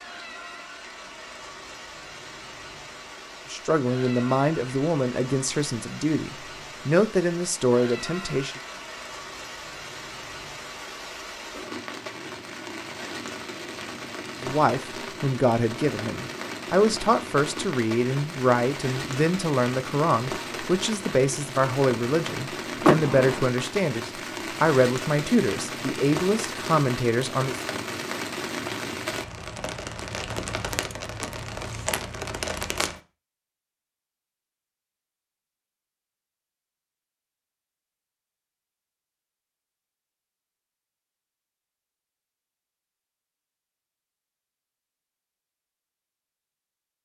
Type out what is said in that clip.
struggling in the mind of the woman against her sense of duty. Note that in the story, the temptation wife whom God had given him. I was taught first to read and write and then to learn the Quran, which is the basis of our holy religion, and the better to understand it, I read with my tutors, the ablest commentators on the